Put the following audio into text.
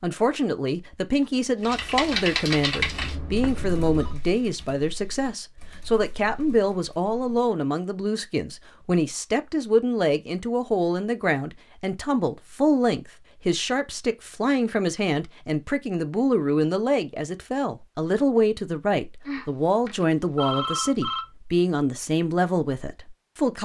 Unfortunately, the Pinkies had not followed their commander, being for the moment dazed by their success, so that Cap'n Bill was all alone among the Blueskins when he stepped his wooden leg into a hole in the ground and tumbled full length, his sharp stick flying from his hand and pricking the Boolooroo in the leg as it fell. A little way to the right, the wall joined the wall of the city, being on the same level with it.